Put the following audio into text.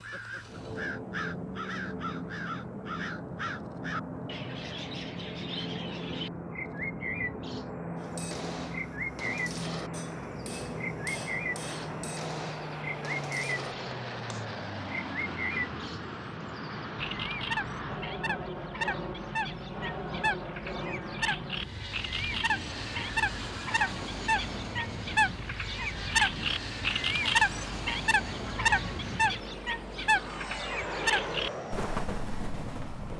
(no speech)